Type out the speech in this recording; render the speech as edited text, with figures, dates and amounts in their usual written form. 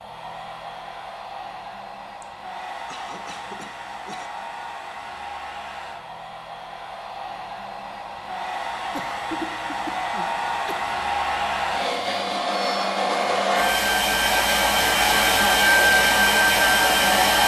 (no speech)